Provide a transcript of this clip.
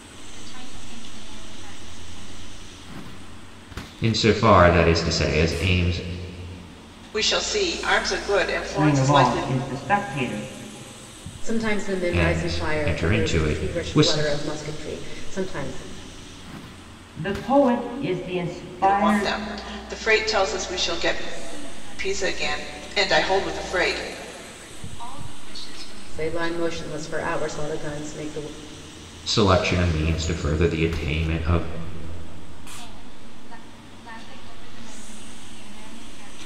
Insofar, that is to say, as aims... We shall see. Arms are good, and Florence is likely... is the spectator. Sometimes the men rise and fire, enter into it. Flutter of musketry. Sometimes... The poet is the inspired... We want them. The freight tells us we shall get Pisa again, and I hold with the freight. They lie motionless for hours while the guns make the... Selection of means to further the attainment of...